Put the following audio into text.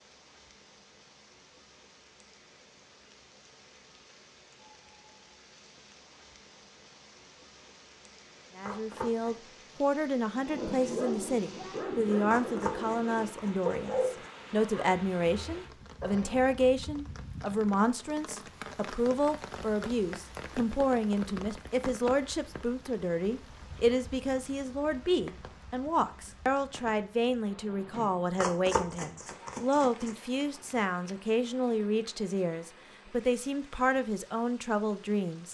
Field, quartered in 100 places in the city, through the arms of the Colonnas and Dorians. Notes of admiration, of interrogation, of remonstrance, approval, or abuse, come pouring into If his lordship's boots are dirty, it is because he is Lord B, and walks. Harold tried vainly to recall what had awakened him. Low, confused sounds occasionally reached his ears, but they seemed part of his own troubled dreams.